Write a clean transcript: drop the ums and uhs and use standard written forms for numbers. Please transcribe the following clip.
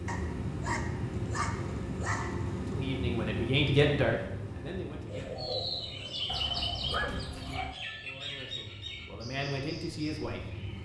Till evening when it began to get dark, and then they went to bed. Well, the man went in to see his wife.